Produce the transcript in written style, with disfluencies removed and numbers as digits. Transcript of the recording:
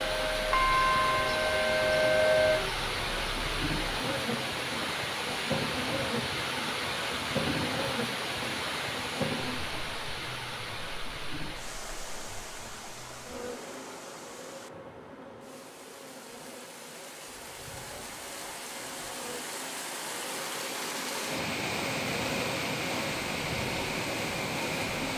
(no speech)